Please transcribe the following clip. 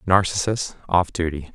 Narcissus, off duty.